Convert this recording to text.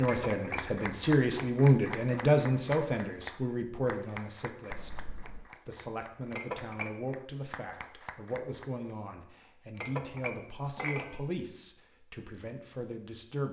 North Enders have been seriously wounded, and a dozen South Enders were reported on the sick list. The selectmen of the town awoke to the fact of what was going on and detailed a posse of police to prevent further disturbance.